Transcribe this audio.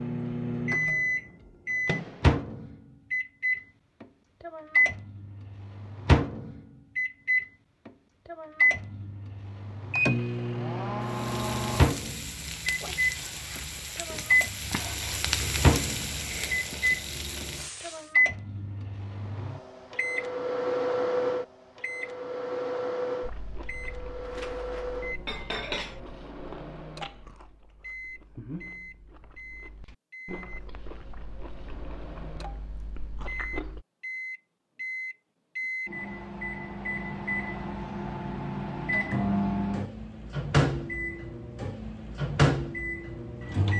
Tamam. Tamam.